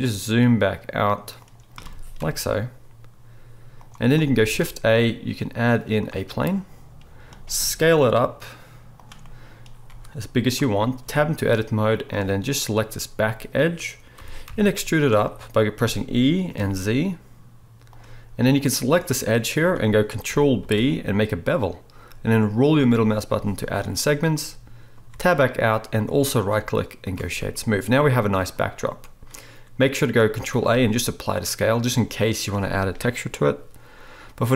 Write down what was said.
Just zoom back out like so. And then you can go Shift A, you can add in a plane, scale it up as big as you want, tab into edit mode, and then just select this back edge and extrude it up by pressing E and Z. And then you can select this edge here and go Control B and make a bevel. And then roll your middle mouse button to add in segments, tab back out, and also right click and go Shade Smooth. Now we have a nice backdrop. Make sure to go Control A and just apply the scale, just in case you want to add a texture to it.